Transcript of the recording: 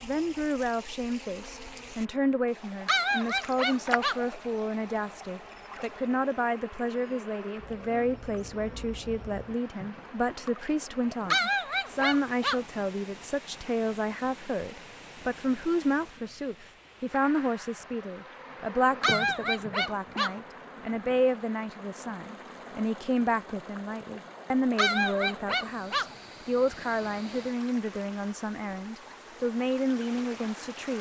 Then grew Ralph shamefaced, and turned away from her, and miscalled himself for a fool and a dastard, that could not abide the pleasure of his lady at the very place whereto she had let lead him. But the priest went on: "Son, I shall tell thee that such tales I have heard, but from whose mouth forsooth?" He found the horses speedily, a black horse that was of the Black Knight, and a bay of the Knight of the Sun, and he came back with them lightly. Then the maiden rode without the house, the old carline hithering and thithering on some errand, the maiden leaning against a tree.